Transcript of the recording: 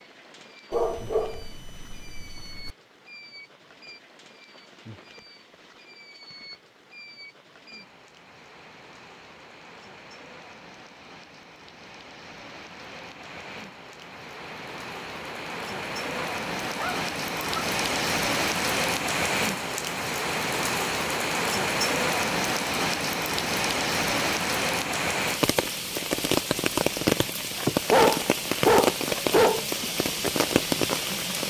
(no speech)